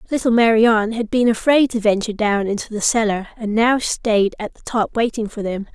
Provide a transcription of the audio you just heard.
Little Marianne had been afraid to venture down into the cellar and now stayed at the top waiting for them.